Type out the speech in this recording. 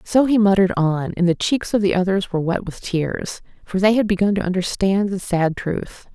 So he muttered on, and the cheeks of the others were wet with tears, for they had begun to understand the sad truth.